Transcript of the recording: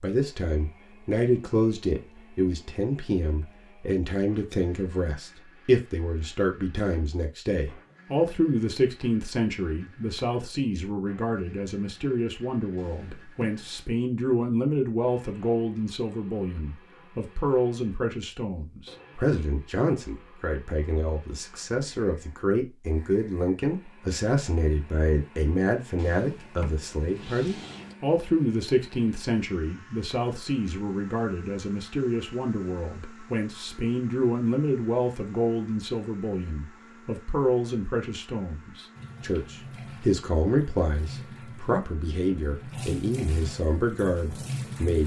By this time, night had closed in. It was 10 p.m. and time to think of rest, if they were to start betimes next day. All through the 16th century, the South Seas were regarded as a mysterious wonderworld, whence Spain drew unlimited wealth of gold and silver bullion, of pearls and precious stones. President Johnson, cried Paganel, the successor of the great and good Lincoln, assassinated by a mad fanatic of the slave party? All through the 16th century, the South Seas were regarded as a mysterious wonderworld, whence Spain drew unlimited wealth of gold and silver bullion, of pearls and precious stones. Church. His calm replies, proper behavior, and even his somber garb made